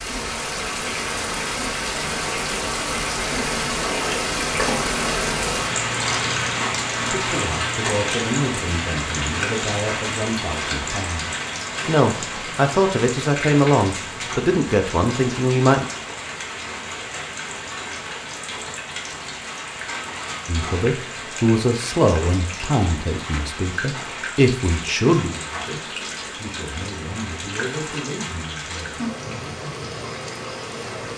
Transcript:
No, I thought of it as I came along, but didn't get one, thinking we might... Hubbard, who was a slow and time-taking speaker, if we should use it, we could no longer be able to live.